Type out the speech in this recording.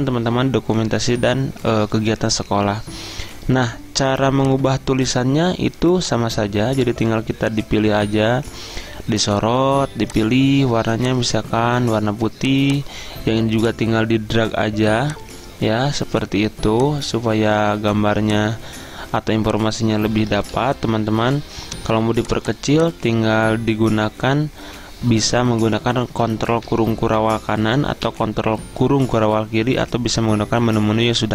teman-teman dokumentasi dan kegiatan sekolah. Nah, cara mengubah tulisannya itu sama saja, jadi tinggal kita dipilih aja, disorot, dipilih warnanya misalkan warna putih, yang ini juga tinggal di drag aja ya, seperti itu supaya gambarnya atau informasinya lebih dapat teman-teman. Kalau mau diperkecil tinggal digunakan, bisa menggunakan kontrol kurung kurawal kanan atau kontrol kurung kurawal kiri, atau bisa menggunakan menu-menu yang sudah